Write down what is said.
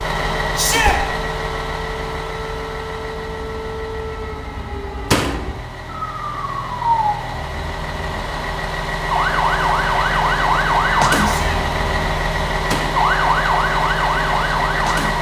(no speech)